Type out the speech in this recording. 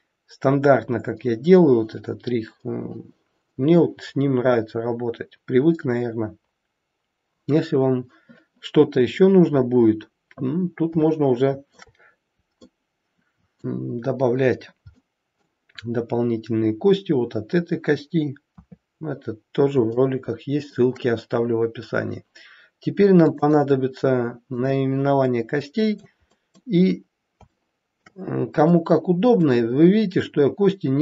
стандартно, как я делаю вот этот рих. Мне вот с ним нравится работать. Привык, наверное. Если вам что-то еще нужно будет, тут можно уже добавлять дополнительные кости. Вот от этой кости. Это тоже в роликах есть. Ссылки оставлю в описании. Теперь нам понадобится наименование костей. И кому как удобно. Вы видите, что я кости не